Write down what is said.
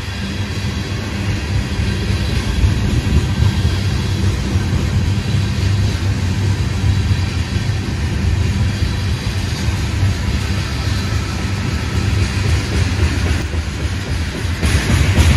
(no speech)